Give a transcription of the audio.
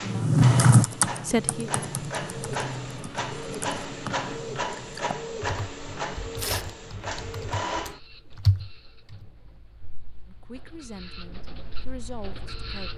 said he. Quick resentment, he resolved to cope